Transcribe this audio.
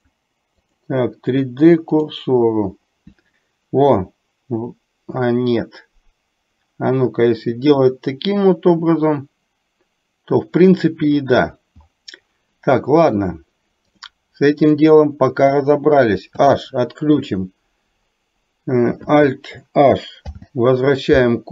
Так, 3D курсору. О, нет. А ну-ка, если делать таким вот образом, то в принципе и да. Так, ладно. С этим делом пока разобрались. H отключим. Alt H. Возвращаем